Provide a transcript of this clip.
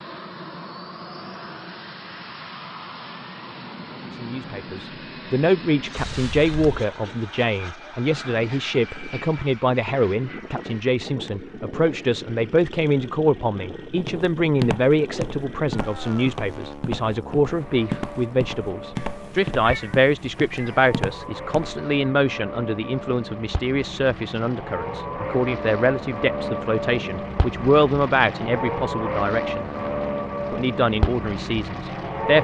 Newspapers. The note reached Captain J. Walker of the Jane, and yesterday his ship, accompanied by the heroine, Captain J. Simpson, approached us, and they both came in to call upon me, each of them bringing the very acceptable present of some newspapers, besides a quarter of beef with vegetables. Drift ice of various descriptions about us is constantly in motion under the influence of mysterious surface and undercurrents, according to their relative depths of flotation, which whirl them about in every possible direction, what need done in ordinary seasons.